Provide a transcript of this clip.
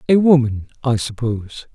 A woman, I suppose.